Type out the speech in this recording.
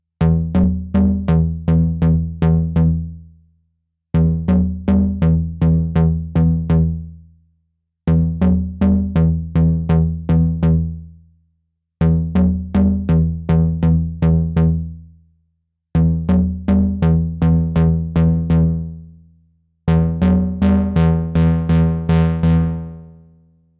(no speech)